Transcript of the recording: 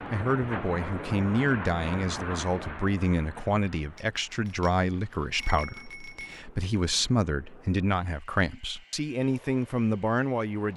I heard of a boy who came near dying as the result of breathing in a quantity of extra dry licorice powder. But he was smothered and did not have cramps. See anything from the barn while you were